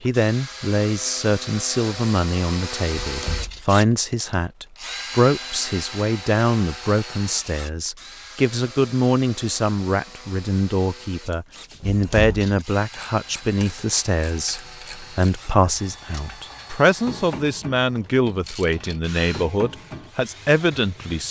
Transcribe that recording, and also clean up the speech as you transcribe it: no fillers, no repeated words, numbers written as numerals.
He then lays certain silver money on the table, finds his hat, gropes his way down the broken stairs, gives a good morning to some rat-ridden doorkeeper in bed in a black hutch beneath the stairs, and passes out. Presence of this man Gilverthwaite in the neighbourhood has evidently